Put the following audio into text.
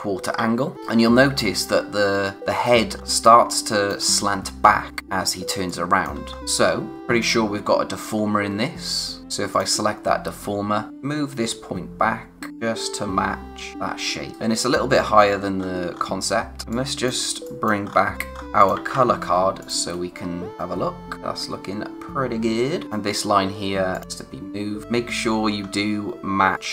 quarter angle, and you'll notice that the head starts to slant back as he turns around. So pretty sure we've got a deformer in this. So if I select that deformer, move this point back just to match that shape. And it's a little bit higher than the concept. And let's just bring back our color card so we can have a look. That's looking pretty good. And this line here has to be moved. Make sure you do match